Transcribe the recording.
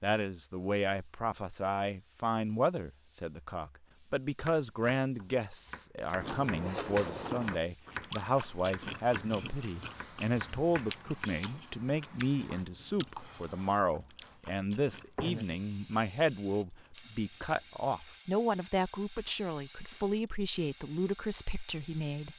"That is the way I prophesy fine weather," said the Cock. "But because grand guests are coming for the Sunday, the housewife has no pity, and has told the cookmaid to make me into soup for the morrow, and this evening my head will be cut off." No one of that group but Shirley could fully appreciate the ludicrous picture he made.